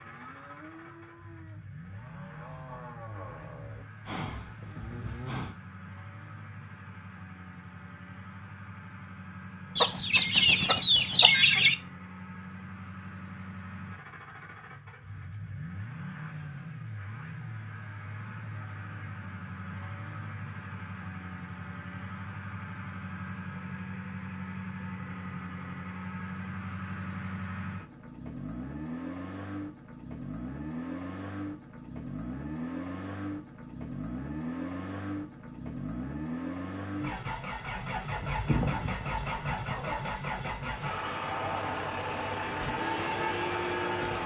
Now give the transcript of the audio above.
(no speech)